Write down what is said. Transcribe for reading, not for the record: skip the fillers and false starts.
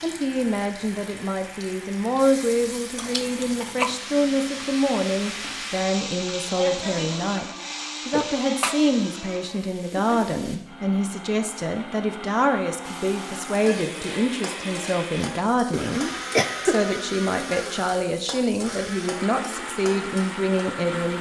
and he imagined that it might be even more agreeable to read in the fresh stillness of the morning than in the solitary night. The doctor had seen his patient in the garden, and he suggested that if Darius could be persuaded to interest himself in gardening, so that she might bet Charlie a shilling that he would not succeed in bringing Edwin